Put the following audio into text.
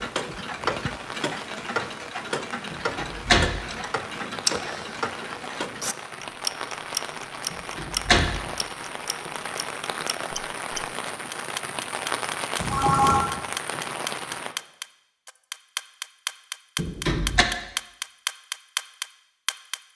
(no speech)